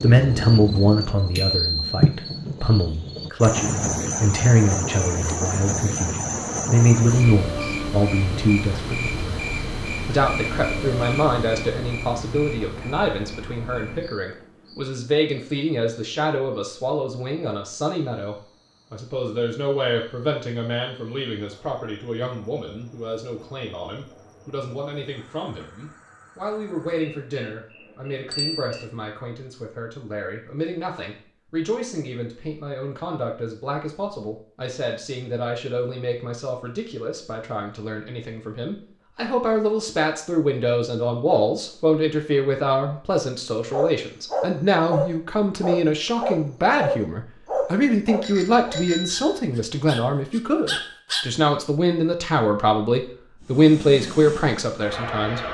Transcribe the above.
The men tumbled one upon the other in the fight, pummeling, clutching, and tearing at each other in wild confusion. They made little noise, all being too desperate. The doubt that crept through my mind as to any possibility of connivance between her and Pickering was as vague and fleeting as the shadow of a swallow's wing on a sunny meadow. I suppose there's no way of preventing a man from leaving his property to a young woman who has no claim on him, who doesn't want anything from him. While we were waiting for dinner, I made a clean breast of my acquaintance with her to Larry, omitting nothing, rejoicing even to paint my own conduct as black as possible. I said, seeing that I should only make myself ridiculous by trying to learn anything from him, I hope our little spats through windows and on walls won't interfere with our pleasant social relations. And now you come to me in a shocking bad humor. I really think you would like to be insulting Mr. Glenarm if you could. Just now it's the wind in the tower, probably. The wind plays queer pranks up there sometimes.